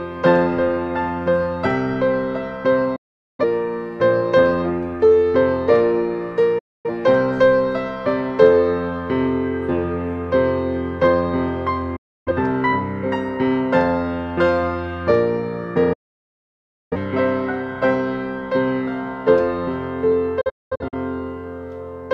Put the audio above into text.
(no speech)